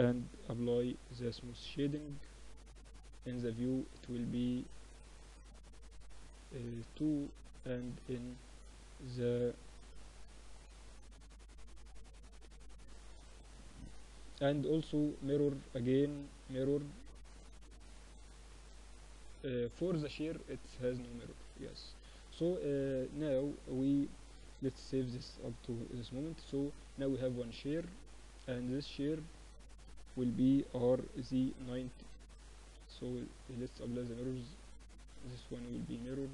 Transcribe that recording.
and apply the smooth shading. In the view it will be 2, and in the and also mirror again, mirror for the share it has no mirror. Yes, so now let's save this up to this moment. So now we have one share, and this share will be RZ90. So let's apply the mirrors. This one will be mirror